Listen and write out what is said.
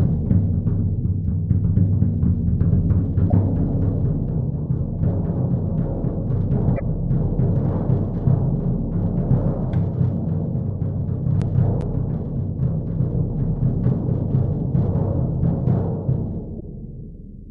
(no speech)